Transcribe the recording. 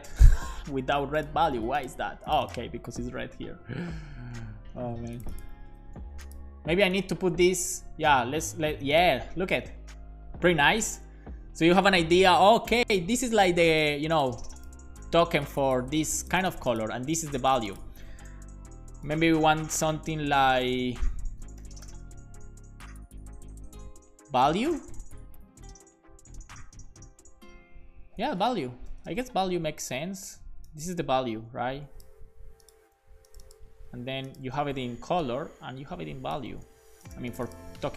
without red value. Why is that? Oh, okay, because it's red here. Oh man. Maybe I need to put this. Yeah, yeah, look at. Pretty nice. So you have an idea. Okay, this is like the, you know, token for this kind of color, and this is the value. Maybe we want something like value. Yeah, value. I guess value makes sense. This is the value, right? And then you have it in color and you have it in value. I mean, for token